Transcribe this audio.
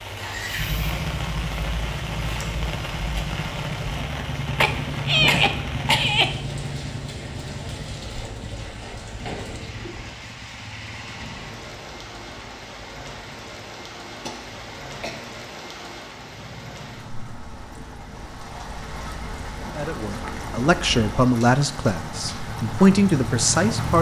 A lecture upon the lattice class, and pointing to the precise part